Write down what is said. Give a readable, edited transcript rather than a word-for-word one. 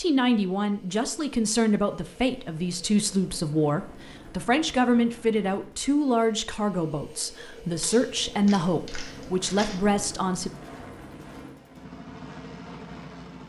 1891, justly concerned about the fate of these two sloops of war, the French government fitted out two large cargo boats, the Search and the Hope, which left Brest on